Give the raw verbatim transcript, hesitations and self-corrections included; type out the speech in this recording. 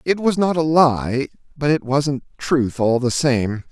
It was not a lie, but it wasn't truth all the same.